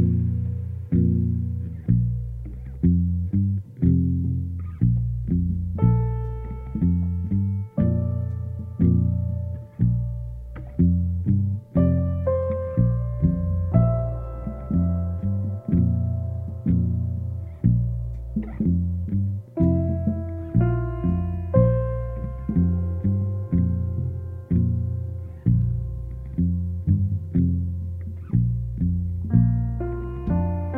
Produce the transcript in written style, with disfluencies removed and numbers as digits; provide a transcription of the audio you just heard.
(no speech)